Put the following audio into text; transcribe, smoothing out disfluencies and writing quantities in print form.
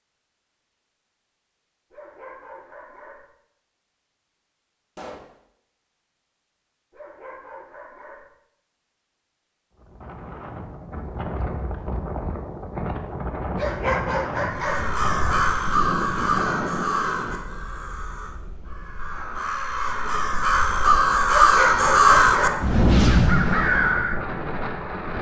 (no speech)